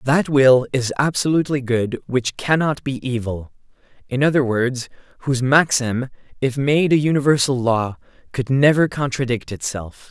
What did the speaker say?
That will is absolutely good which cannot be evil. In other words, whose maxim, if made a universal law, could never contradict itself.